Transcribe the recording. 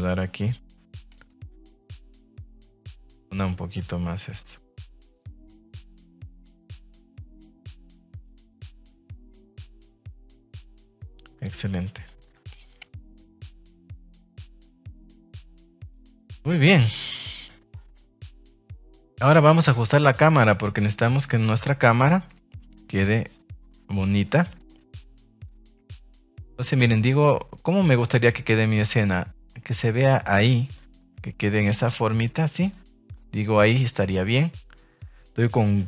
dar aquí. Un poquito más esto. Excelente. Muy bien. Ahora vamos a ajustar la cámara porque necesitamos que nuestra cámara quede bonita. Entonces miren, digo, ¿cómo me gustaría que quede mi escena? Que se vea ahí, que quede en esa formita, ¿sí? Digo, ahí estaría bien. Doy con